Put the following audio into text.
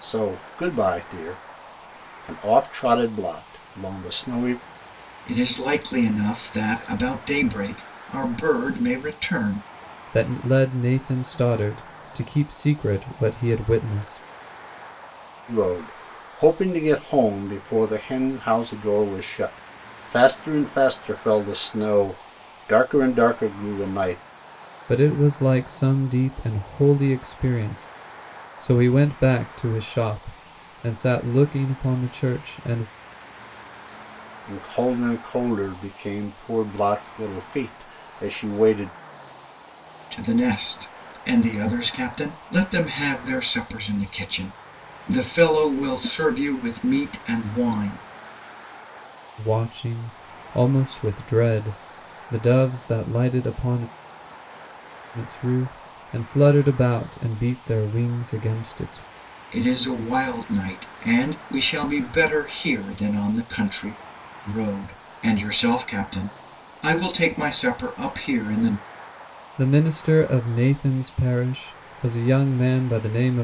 So, goodbye, dear. And off trotted Blot along the snowy... It is likely enough that, about daybreak, our bird may return. That led Nathan Stoddard to keep secret what he had witnessed. Rode, hoping to get home before the hen house door was shut. Faster and faster fell the snow, darker and darker grew the night. But it was like some deep and holy experience. So he went back to his shop, and sat looking upon the church, and colder and colder became poor Blot's little feet as she waited. To the nest. And the others, Captain? Let them have their suppers in the kitchen. The fellow will serve you with meat and wine. Watching, almost with dread, the doves that lighted upon its roof, and fluttered about and beat their wings against its... It is a wild night, and we shall be better here than on the country road. And yourself, Captain? I will take my supper up here in the... The minister of Nathan's parish was a young man by the name of